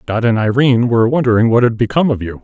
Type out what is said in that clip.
Dot and Irene were wondering what had become of you.